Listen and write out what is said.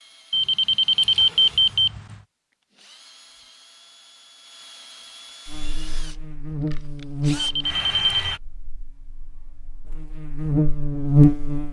(no speech)